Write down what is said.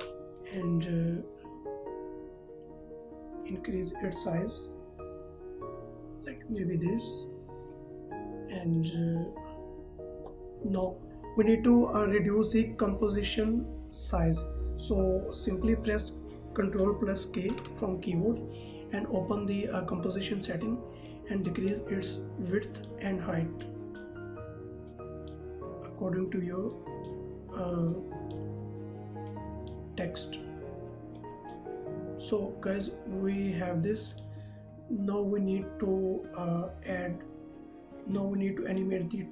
and increase its size, like maybe this. And now we need to reduce the composition size. So simply press Ctrl+K from keyboard and open the composition setting and decrease its width and height according to your text. So guys, we have this. Now we need to animate the